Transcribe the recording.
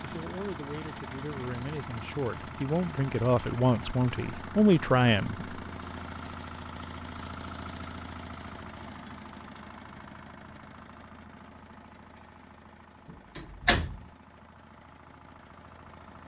You'll order the waiter to deliver him anything short. He won't drink it off at once, won't he? Only try him.